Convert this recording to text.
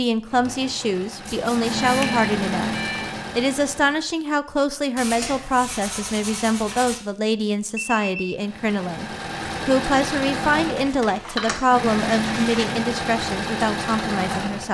in clumsiest shoes, be only shallow-hearted enough. It is astonishing how closely her mental processes may resemble those of a lady in society in crinoline, who applies her refined intellect to the problem of committing indiscretions without compromising herself.